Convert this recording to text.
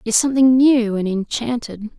is something new and enchanted.